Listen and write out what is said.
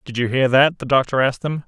"Did you hear that?" the doctor asked them.